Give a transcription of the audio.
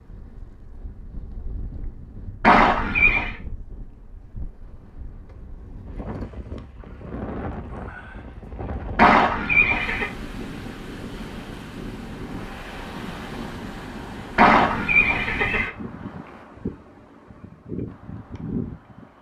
(no speech)